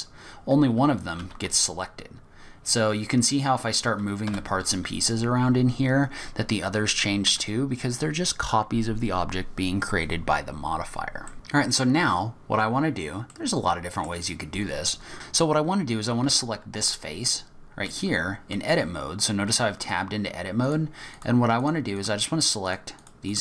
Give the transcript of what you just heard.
only one of them gets selected. So you can see how if I start moving the parts and pieces around in here that the others change too, because they're just copies of the object being created by the modifier. All right, and so now what I want to do, there's a lot of different ways you could do this. So what I want to do is I want to select this face right here in edit mode. So notice how I've tabbed into edit mode. And what I want to do is I just want to select